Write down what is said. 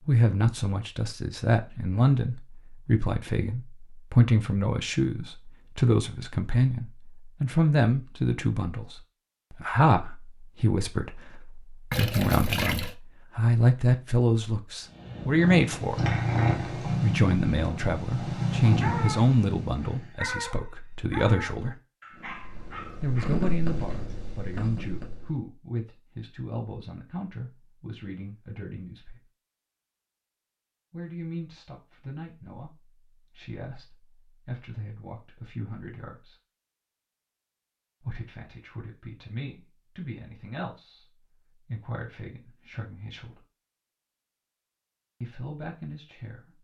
"We have not so much dust as that in London," replied Fagin, pointing from Noah's shoes to those of his companion, and from them to the 2 bundles. "Aha!" he whispered, looking round at them. "I like that fellow's looks. What are you made for?" rejoined the male traveler, changing his own little bundle as he spoke to the other shoulder. There was nobody in the bar but a young Jew who, with his 2 elbows on the counter, was reading a dirty newspaper. "Where do you mean to stop for the night, Noah?" she asked, after they had walked a few 100 yards. "What advantage would it be to me to be anything else?" inquired Fagin, shrugging his shoulders. He fell back in his chair